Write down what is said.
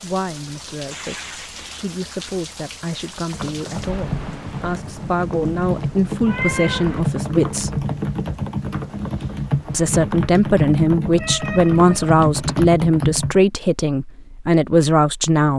"Why, Mr. Elphick, should you suppose that I should come to you at all?" asked Spargo, now in full possession of his wits. There's a certain temper in him which, when once roused, led him to straight hitting, and it was roused now.